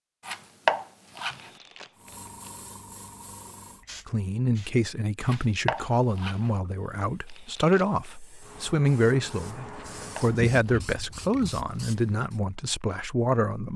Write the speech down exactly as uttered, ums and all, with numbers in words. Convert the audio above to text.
Clean, in case any company should call on them while they were out, started off, swimming very slowly, for they had their best clothes on and did not want to splash water on them.